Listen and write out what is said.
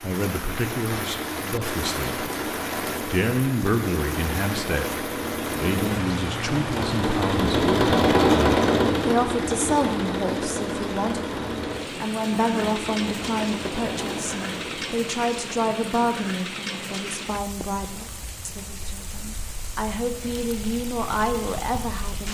I read the particulars breathlessly. Daring burglary in Hampstead. Abel loses 2,000 pounds worth. He offered to sell him the horse if he wanted it, and when Bellerophon declined the purchase, they tried to drive a bargain with him for his fine bridle. I hope neither you nor I will ever have